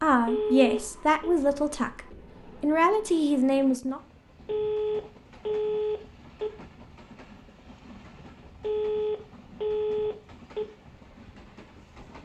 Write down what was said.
Ah, yes, that was Little Tuck. In reality, his name was not...